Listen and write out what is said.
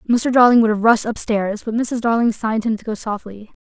Mr. Darling would have rushed upstairs, but Mrs. Darling signed him to go softly.